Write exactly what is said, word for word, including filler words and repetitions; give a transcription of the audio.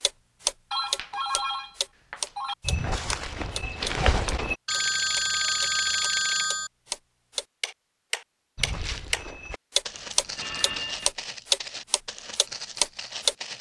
(no speech)